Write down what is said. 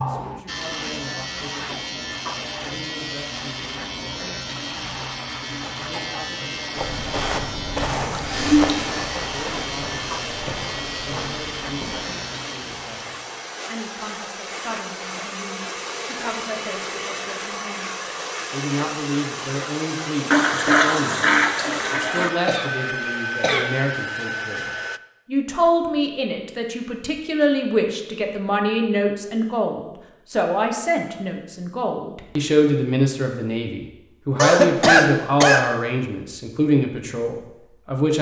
Discutir com alguém uma coisa que assim, para mim muda muito. Mesmo algo que não é desafiador, igual o dinheiro para mim não é financeiro, sabe? يعني fantastic. Sorry, she covered her face because she was thinking. You do not believe their own fleet only. Still less do they believe that the American fleet could. You told me in it that you particularly wished to get the money in notes and gold, so I sent notes and gold. He showed to the Minister of the Navy, who highly approved of all our arrangements, including the patrol, of which